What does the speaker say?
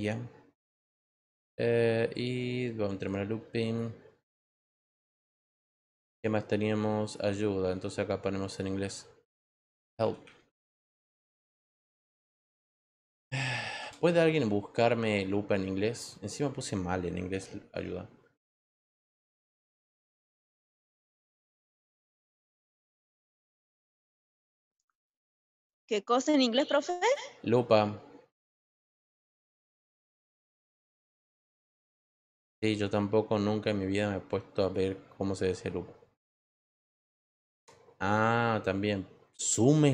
Y vamos a terminar el looping. ¿Qué más teníamos? Ayuda. Entonces acá ponemos en inglés help. ¿Puede alguien buscarme loop en inglés? Encima puse mal en inglés ayuda. ¿Qué cosa en inglés, profe? Lupa. Sí, yo tampoco nunca en mi vida me he puesto a ver cómo se decía lupa. Ah, también. Sume.